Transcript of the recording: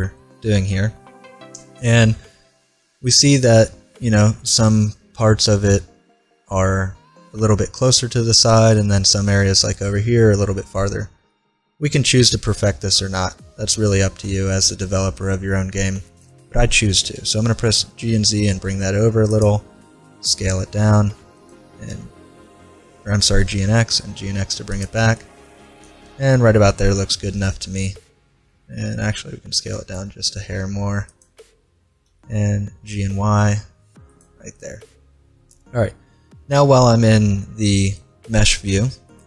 doing here. And we see that, you know, some parts of it are a little bit closer to the side, and then some areas like over here are a little bit farther. We can choose to perfect this or not. That's really up to you as the developer of your own game, but I choose to. So I'm going to press G and Z and bring that over a little, scale it down, G and X to bring it back. And right about there looks good enough to me. And actually we can scale it down just a hair more. And G and Y right there. Alright, now while I'm in the mesh view,